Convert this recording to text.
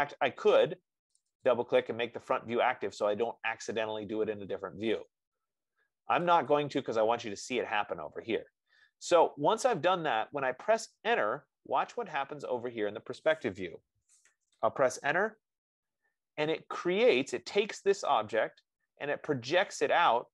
I could double click and make the front view active so I don't accidentally do it in a different view. I'm not going to because I want you to see it happen over here. So once I've done that, when I press enter, watch what happens over here in the perspective view. I'll press enter and it takes this object and it projects it out